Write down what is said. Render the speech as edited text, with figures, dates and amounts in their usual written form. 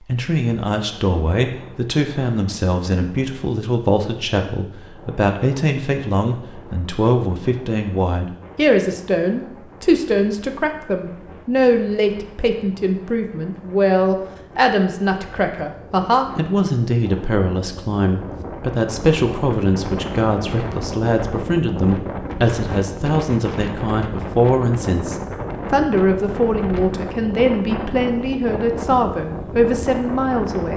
Entering an arched doorway, the two found themselves in a beautiful little vaulted chapel, about 18 feet long and 12 or 15 wide. "Here is a stone, 2 stones to crack them. No late patent improvement. Well, Adam's nutcracker, ha!" It was indeed a perilous climb, but that special providence which guards reckless lads befriended them, as it has thousands of their kind before and since. Thunder of the falling water can then be plainly heard at Tsavo, over 7 miles away.